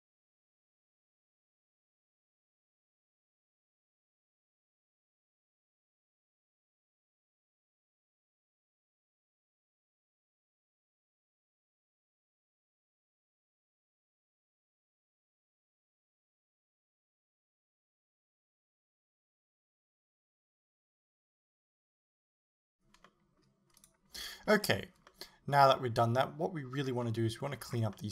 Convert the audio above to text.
Okay, now that we've done that, what we really want to do is we want to clean up these